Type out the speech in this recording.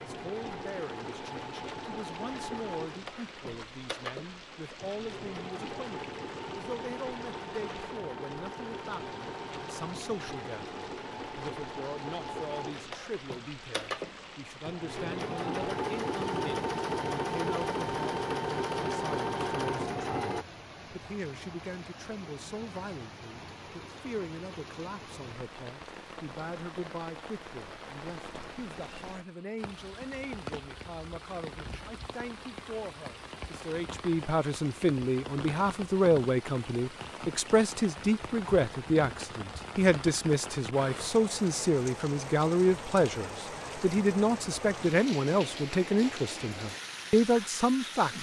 Its whole bearing was changed. It was once more the equal of these men, with all of whom he was acquainted, as though they had all met the day before when nothing had happened at some social gathering. And if it were not for all these trivial details, we should understand one another in a minute when we came out of the hall in silence towards the train. But here she began to tremble so violently that, fearing another collapse on her part, we bade her goodbye quickly and left her. "You've the heart of an angel, Mikhail Makarovich. I thank you for her." Mr. H.B. Patterson Finlay, on behalf of the railway company, expressed his deep regret at the accident. He had dismissed his wife so sincerely from his gallery of pleasures that he did not suspect that anyone else would take an interest in her. He gave out some fact